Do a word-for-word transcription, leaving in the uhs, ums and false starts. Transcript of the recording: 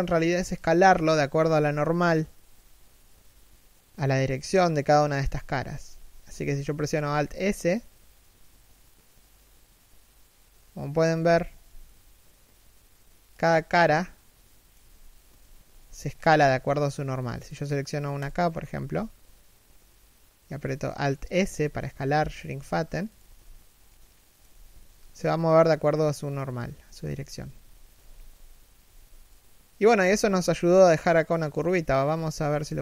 en realidad es escalarlo de acuerdo a la normal, a la dirección de cada una de estas caras. Así que si yo presiono Alt S, como pueden ver, cada cara se escala de acuerdo a su normal. Si yo selecciono una acá, por ejemplo, y aprieto Alt S para escalar Shrink Fatten, se va a mover de acuerdo a su normal, a su dirección. Y bueno, y eso nos ayudó a dejar acá una curvita. Vamos a ver si lo